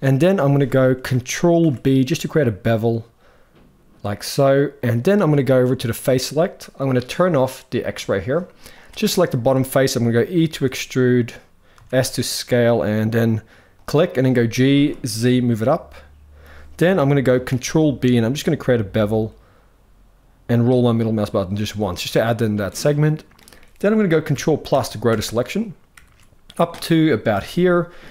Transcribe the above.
And then I'm going to go Control B just to create a bevel like so. And then I'm going to go over to the face select. I'm going to turn off the X-ray here. Just select the bottom face. I'm going to go E to extrude, S to scale, and then click, and then go G, Z, move it up. Then I'm going to go Control B, and I'm just going to create a bevel and roll my middle mouse button just once, just to add in that segment. Then I'm going to go Control plus to grow the selection up to about here.